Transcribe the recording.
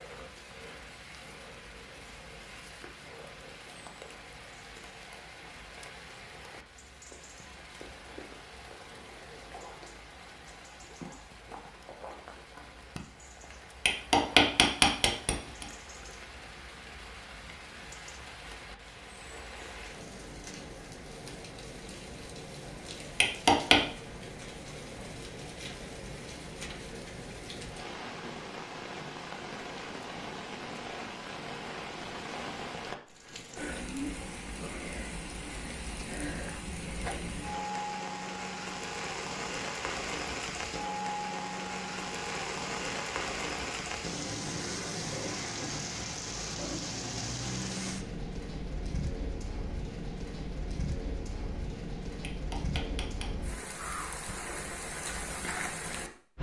(no speech)